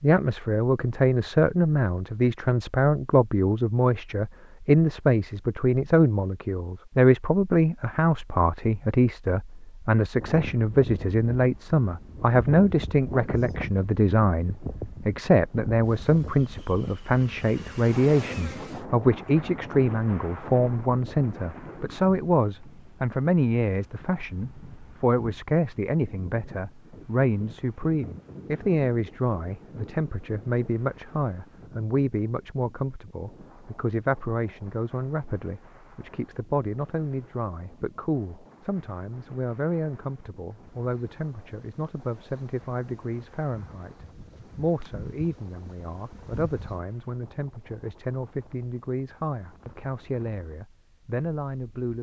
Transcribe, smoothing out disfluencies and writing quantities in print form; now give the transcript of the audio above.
The atmosphere will contain a certain amount of these transparent globules of moisture in the spaces between its own molecules. There is probably a house party at Easter, and a succession of visitors in the late summer. I have no distinct recollection of the design, except that there was some principle of fan-shaped radiation, of which each extreme angle formed one centre. But so it was, and for many years the fashion, for it was scarcely anything better, reigned supreme. If the air is dry, the temperature may be much higher, and we be much more comfortable, because evaporation goes on rapidly, which keeps the body not only dry, but cool. Sometimes we are very uncomfortable, although the temperature is not above 75 degrees Fahrenheit, more so even than we are at other times when the temperature is 10 or 15 degrees higher. Of Calceolaria, then a line of blue